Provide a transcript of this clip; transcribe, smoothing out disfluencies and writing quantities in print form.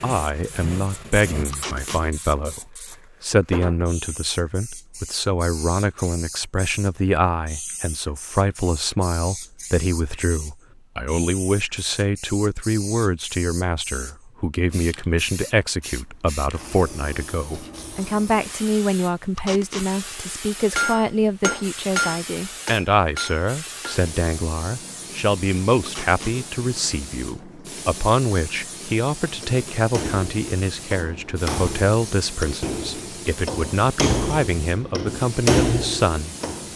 "I am not begging, my fine fellow," said the unknown to the servant, with so ironical an expression of the eye and so frightful a smile that he withdrew. "I only wish to say 2 or 3 words to your master, who gave me a commission to execute about a fortnight ago." "And come back to me when you are composed enough to speak as quietly of the future as I do." "And I, sir," said Danglars, "shall be most happy to receive you." Upon which he offered to take Cavalcanti in his carriage to the Hôtel des Princes, if it would not be depriving him of the company of his son.